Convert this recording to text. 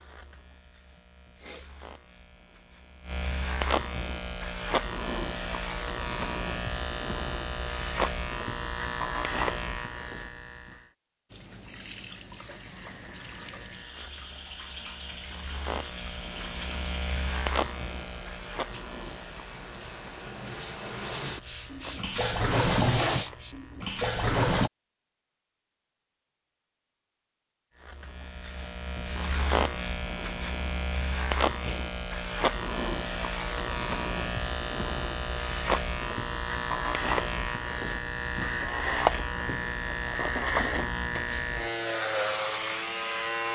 (no speech)